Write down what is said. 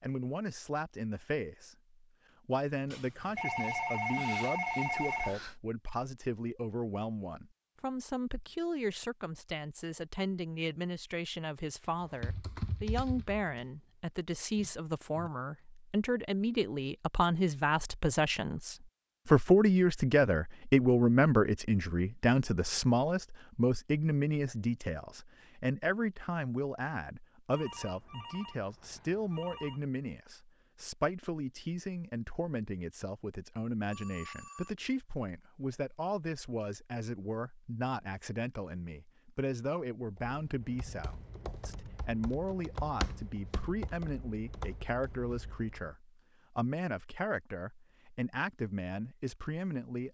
And when one is slapped in the face, why then the consciousness of being rubbed into a pulp would positively overwhelm one. From some peculiar circumstances attending the administration of his father, the young baron, at the decease of the former, entered immediately upon his vast possessions. For 40 years together, it will remember its injury down to the smallest, most ignominious details, and every time will add, of itself, details still more ignominious, spitefully teasing and tormenting itself with its own imagination. But the chief point was that all this was, as it were, not accidental in me, but as though it were bound to be so, and morally ought to be preeminently a characterless creature. A man of character, an active man, is preeminently